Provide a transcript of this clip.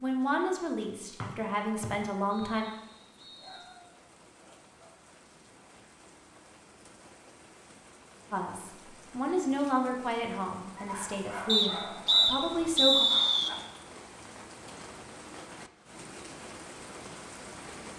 When one is released after having spent a long time one is no longer quite at home in a state of freedom, probably so